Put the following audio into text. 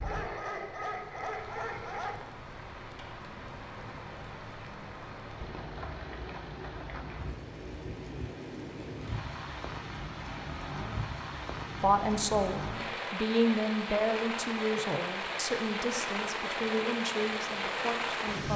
Bought and sold. Being then barely 2 years old, certain distance between the windsheaths of the porch and front